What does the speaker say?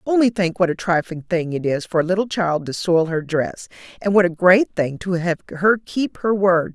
Only think what a trifling thing it is for a little child to soil her dress, and what a great thing to have her keep her word